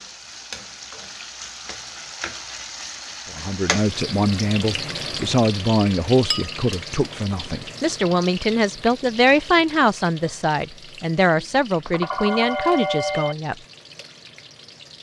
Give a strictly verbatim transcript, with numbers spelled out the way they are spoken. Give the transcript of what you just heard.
one hundred notes at one gamble. Besides buying the horse you could have took for nothing. Mister Wilmington has built a very fine house on this side, and there are several pretty Queen Anne cottages going up.